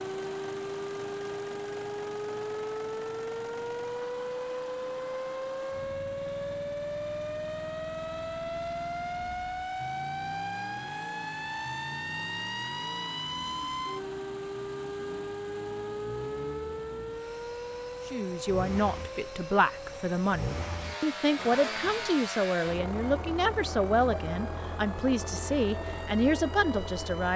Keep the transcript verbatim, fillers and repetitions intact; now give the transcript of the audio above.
Shoes you are not fit to black for the money. You think what had come to you so early, and you're looking ever so well again, I'm pleased to see, and here's a bundle just arrived.